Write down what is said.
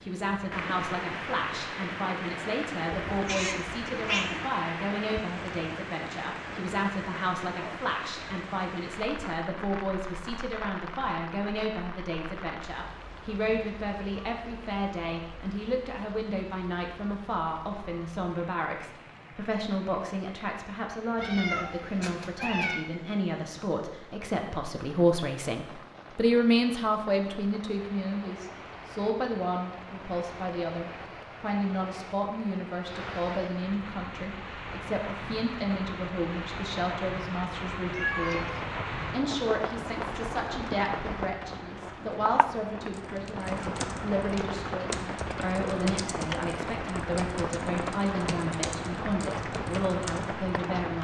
He was out of the house like a flash, and 5 minutes later, the 4 boys were seated around the fire going over the day's adventure. He was out of the house like a flash, and 5 minutes later, the 4 boys were seated around the fire going over the day's adventure. He rode with Beverly every fair day, and he looked at her window by night from afar, off in the sombre barracks. Professional boxing attracts perhaps a larger number of the criminal fraternity than any other sport, except possibly horse racing. But he remains halfway between the two communities, sold by the one, repulsed by the other, finding not a spot in the universe to call by the name of country, except the faint image of a home which the shelter of his master's roof affords. In short, he sinks to such a depth of wretchedness that while servitude brutalizes, liberty destroys him. Well, the next day I expect to have the records of both Ivan Yanovich and Condit, will all have over there.